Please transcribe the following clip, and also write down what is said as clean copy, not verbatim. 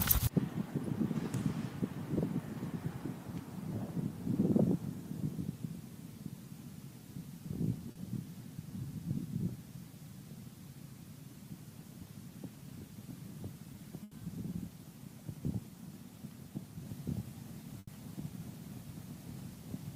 (no speech)